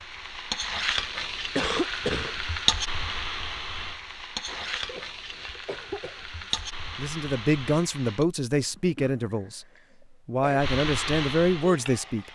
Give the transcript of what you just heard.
Listen to the big guns from the boats as they speak at intervals. Why, I can understand the very words they speak.